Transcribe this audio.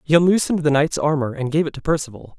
He unloosened the knight's armor and gave it to Percival.